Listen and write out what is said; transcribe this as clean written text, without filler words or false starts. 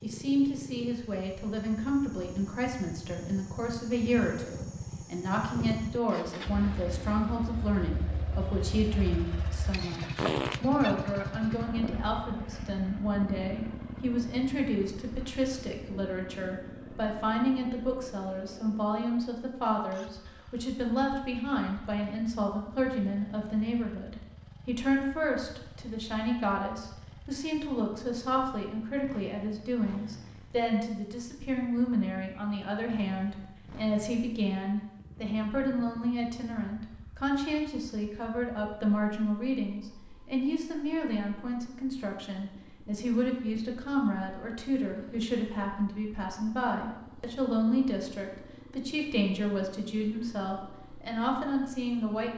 He seemed to see his way to living comfortably in Christminster in the course of a year or two, and knocking at the doors of one of those strongholds of learning of which he had dreamed so much. Moreover, on going into Alfriston one day, he was introduced to patristic literature by finding at the bookseller's some volumes of the Fathers which had been left behind by an insolvent clergyman of the neighborhood. He turned first to the shiny goddess, who seemed to look so softly and critically at his doings, then to the disappearing luminary on the other hand, as he began, the hampered and lonely itinerant conscientiously covered up the marginal readings, and used them merely on points of construction, as he would have used a comrade or tutor who should have happened to be passing by. In such a lonely district the chief danger was to Jude himself, and often on seeing the white